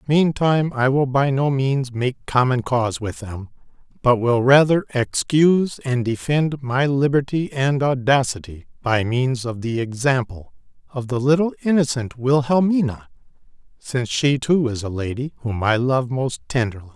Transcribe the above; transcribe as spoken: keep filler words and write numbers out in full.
Meantime, I will by no means make common cause with them, but will rather excuse and defend my liberty and audacity by means of the example of the little innocent Wilhelmina, since she too is a lady whom I love most tenderly.